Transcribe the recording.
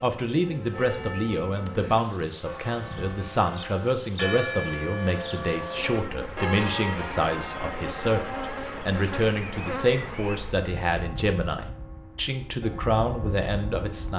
After leaving the breast of Leo and the boundaries of Cancer, the Sun traversing the rest of Leo makes the days shorter, diminishing the size of his circuit, and returning to the same course that he had in Gemini, reaching to the crown with the end of its